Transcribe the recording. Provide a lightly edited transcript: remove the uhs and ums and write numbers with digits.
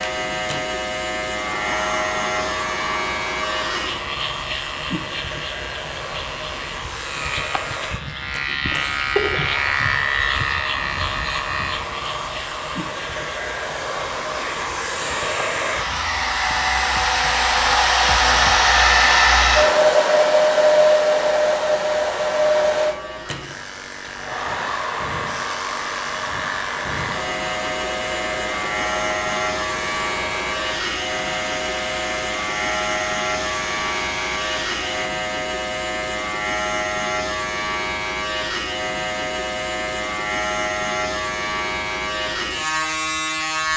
(no speech)